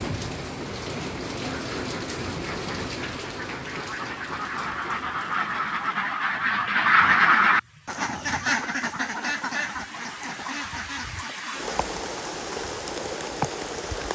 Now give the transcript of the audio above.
(no speech)